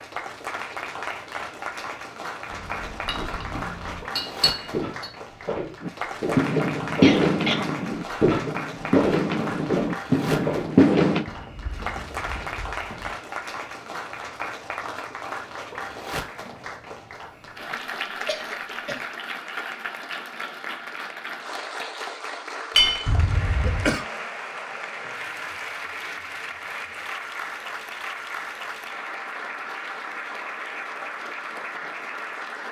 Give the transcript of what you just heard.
(no speech)